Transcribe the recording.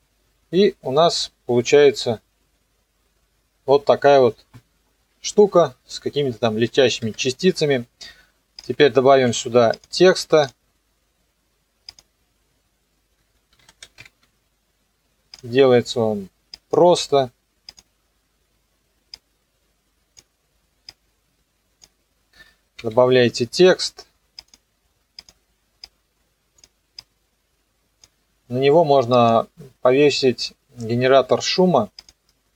И у нас получается вот такая вот штука с какими-то там летящими частицами. Теперь добавим сюда текста. Делается он просто. Добавляйте текст. На него можно повесить генератор шума.